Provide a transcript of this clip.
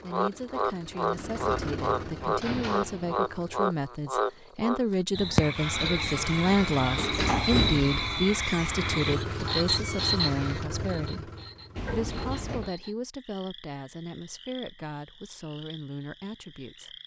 The needs of the country necessitated the continual use of agricultural methods and the rigid observance of existing land laws. Indeed, these constituted the basis of Sumerian prosperity. It is possible that he was developed as an atmospheric god with solar and lunar attributes.